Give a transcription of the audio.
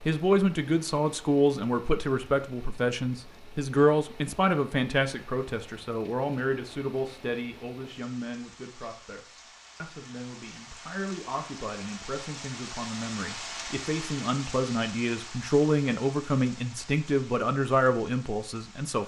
His boys went to good solid schools and were put to respectable professions. His girls, in spite of a fantastic protest or so, were all married to suitable, steady, oldish young men with good prospects. The class of men would be entirely occupied in impressing things upon the memory, effacing unpleasant ideas, controlling and overcoming instinctive but undesirable impulses, and so forth.